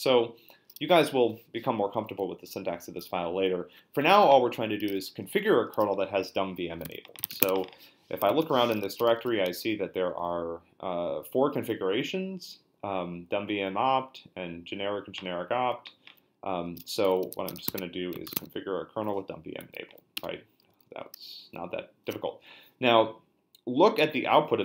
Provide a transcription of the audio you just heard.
So you guys will become more comfortable with the syntax of this file later. For now, all we're trying to do is configure a kernel that has dumvm enabled. So if I look around in this directory, I see that there are 4 configurations, dumvm opt and generic opt. So what I'm just going to do is configure a kernel with dumvm enabled, right? That's not that difficult. Now, look at the output of